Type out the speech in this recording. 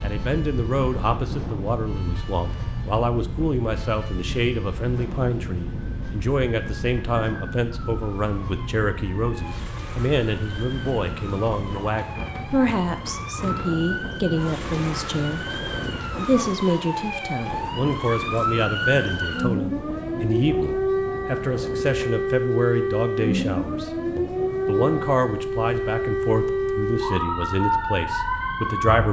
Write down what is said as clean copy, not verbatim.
At a bend in the road opposite the water lily swamp, while I was cooling myself in the shade of a friendly pine tree, enjoying at the same time a fence overrun with Cherokee roses, a man and his little boy came along in a wagon. "Perhaps," said he, getting up from his chair, "this is Major Tifto." One chorus brought me out of bed in Daytona in the evening, after a succession of February dog-day showers. The one car which plies back and forth through the city was in its place, with the driver